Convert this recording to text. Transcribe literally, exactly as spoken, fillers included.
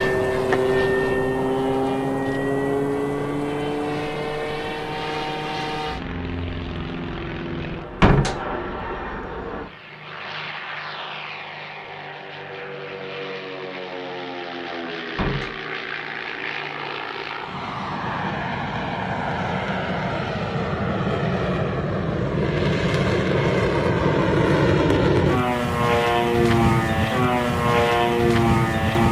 (no speech)